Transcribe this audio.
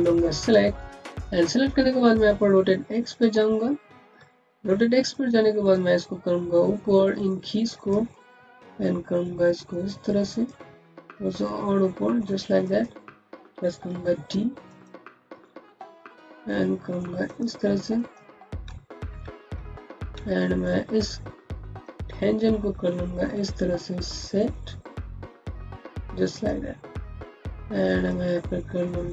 लूँगा select and select करने के बाद मैं यहाँ पर रोटेट एक्स पे जाऊँगा। रोटेट एक्स पर जाने के बाद मैं इसको करूँगा ऊपर इन खींच को एंड करूँगा इसको इस तरह से और ऊपर जस्ट लाइक दैट। प्रेस करूँगा टी एंड करूँगा इस तरह से एंड मैं इस टेंजेंट को कर लूँगा इस तरह से set just like that and मैं फिर कर लूँगा